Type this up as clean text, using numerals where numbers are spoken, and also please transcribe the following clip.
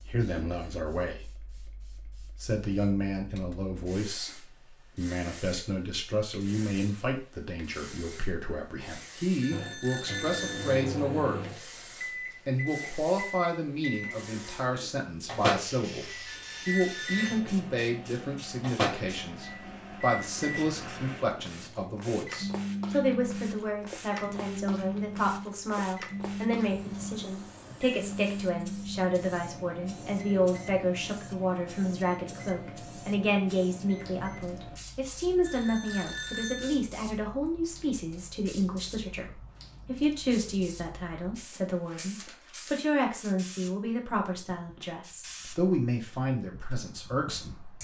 "Hear them nods our way," said the young man in a low voice. "We manifest no distrust, or you may invite the danger you appear to apprehend." He will express a phrase in a word, and he will qualify the meaning of the entire sentence by a syllable. He will even convey different significations by the simplest inflections of the voice. Toby whispered the words several times over with a thoughtful smile, and then made the decision. "Take a stick to him," shouted the Vice Warden, as the old beggar shook the water from his ragged cloak, and again gazed meekly upward. If steam has done nothing else, it has at least added a whole new species to the English literature. "If you choose to use that title," said the Warden, "but your Excellency will be the proper style of address." "Though we may find their presence irksome,"